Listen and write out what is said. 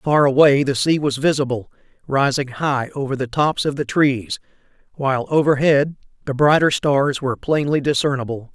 Far away, the sea was visible, rising high over the tops of the trees, while overhead, the brighter stars were plainly discernible.